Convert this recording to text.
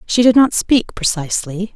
She did not speak precisely,